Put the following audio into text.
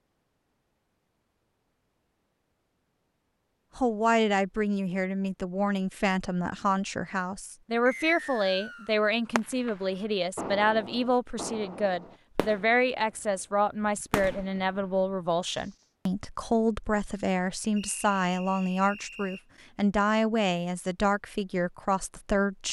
Oh, why did I bring you here to meet the warning phantom that haunts your house? They were inconceivably hideous, but out of evil proceeded good. Their very excess wrought in my spirit an inevitable revulsion. A faint, cold breath of air seemed to sigh along the arched roof and die away as the dark figure crossed the third